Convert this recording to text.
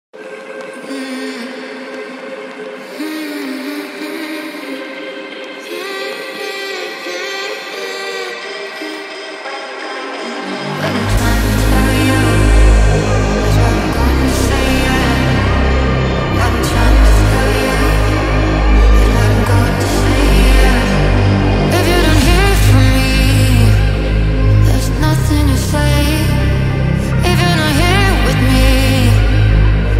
(no speech)